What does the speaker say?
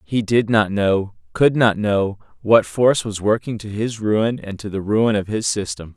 He did not know, could not know, what force was working to his ruin and to the ruin of his system.